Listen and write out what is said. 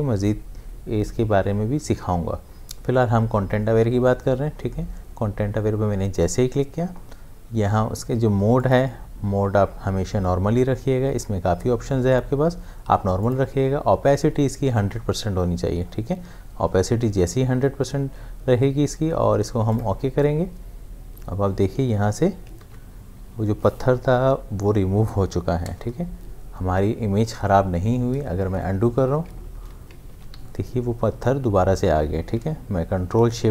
मज़ीद इसके बारे में भी सिखाऊंगा। फ़िलहाल हम कंटेंट अवेयर की बात कर रहे हैं, ठीक है। कंटेंट अवेयर पे मैंने जैसे ही क्लिक किया, यहाँ उसके जो मोड है, मोड आप हमेशा नॉर्मल ही रखिएगा। इसमें काफ़ी ऑप्शंस है आपके पास, आप नॉर्मल रखिएगा। ओपेसिटी इसकी 100% होनी चाहिए, ठीक है। ओपेसिटी जैसी 100% रहेगी इसकी, और इसको हम ओके करेंगे। अब आप देखिए यहाँ से वो जो पत्थर था वो रिमूव हो चुका है, ठीक है। हमारी इमेज ख़राब नहीं हुई। अगर मैं अंडू कर रहा हूँ, देखिए वो पत्थर दोबारा से आ गए, ठीक है। मैं कंट्रोल